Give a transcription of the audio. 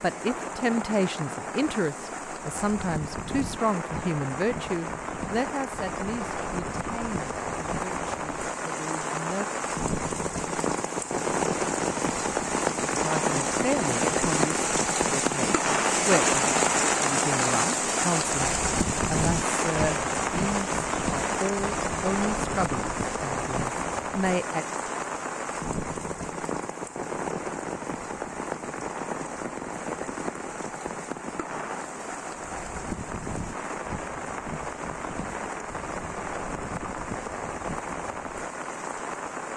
But if temptations of interest are sometimes too strong for human virtue, let us at least retain the may act.